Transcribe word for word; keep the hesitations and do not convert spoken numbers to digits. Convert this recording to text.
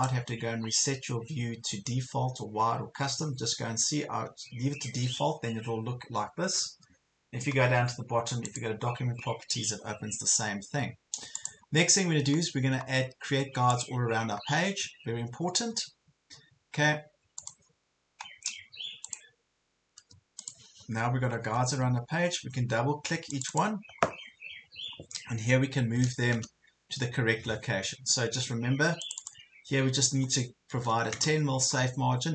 not have to go and reset your view to default or wide or custom. Just go and see, uh, leave it to default, then it will look like this. If you go down to the bottom, if you go to document properties, it opens the same thing. Next thing we're going to do is we're going to add create guides all around our page. Very important. Okay. Now we've got our guides around our page. We can double click each one. And here we can move them to the correct location. So just remember, here we just need to provide a ten mil safe margin.